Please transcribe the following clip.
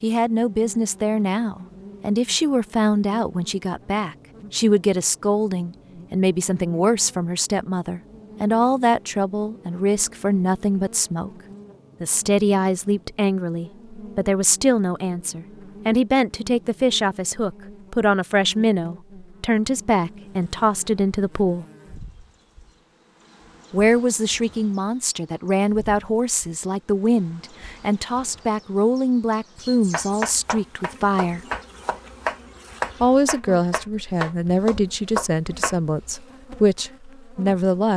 He had no business there now, and if she were found out when she got back, she would get a scolding and maybe something worse from her stepmother, and all that trouble and risk for nothing but smoke. The steady eyes leaped angrily, but there was still no answer, and he bent to take the fish off his hook, put on a fresh minnow, turned his back, and tossed it into the pool. Where was the shrieking monster that ran without horses like the wind and tossed back rolling black plumes all streaked with fire? Always a girl has to pretend that never did she descend to dissemblance, which, nevertheless,